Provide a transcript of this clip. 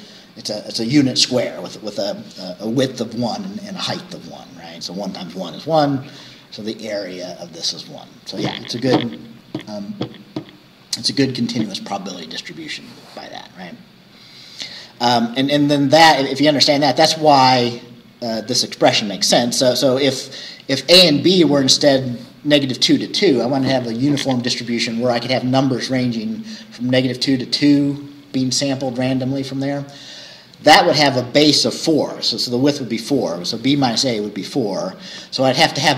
it's a unit square with a width of 1 and a height of 1, right? So 1 times 1 is 1. So the area of this is 1. So yeah, it's a good continuous probability distribution by that, right? And then that, if you understand that, that's why this expression makes sense. So if A and B were instead -2 to 2, I want to have a uniform distribution where I could have numbers ranging from -2 to 2 being sampled randomly from there. That would have a base of 4, so the width would be 4. So B minus A would be 4. So I'd have to have